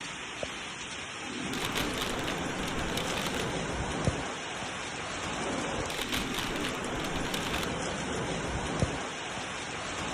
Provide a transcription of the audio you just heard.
(no speech)